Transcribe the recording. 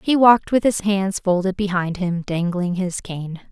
He walked with his hands folded behind him, dangling his cane.